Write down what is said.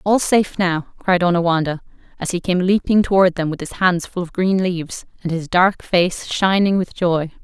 "All safe now," cried Onawandah, as he came leaping toward them with his hands full of green leaves and his dark face shining with joy.